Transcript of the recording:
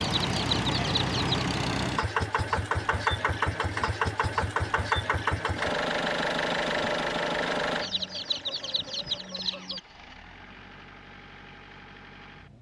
(no speech)